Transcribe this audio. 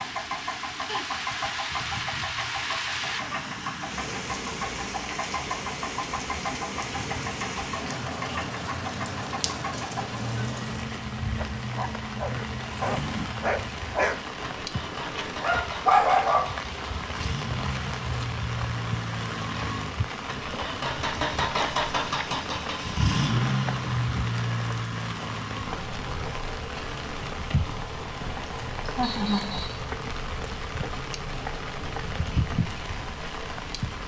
(no speech)